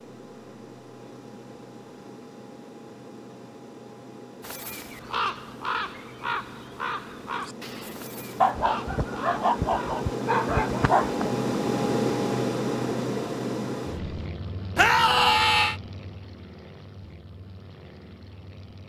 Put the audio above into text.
(no speech)